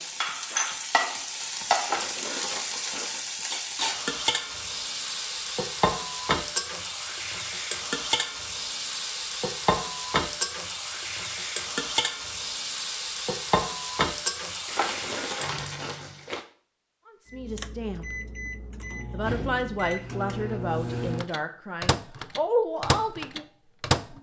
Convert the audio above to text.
Wants me to stamp. The butterfly's wife fluttered about in the dark, crying, "Oh, I'll be